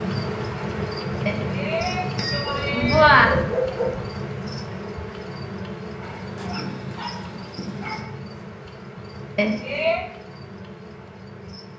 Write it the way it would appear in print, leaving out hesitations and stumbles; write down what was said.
Buah.